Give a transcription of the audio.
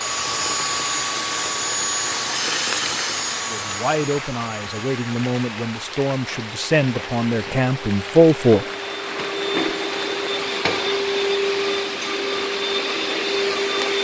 With wide open eyes awaiting the moment when the storm should descend upon their camp in full force.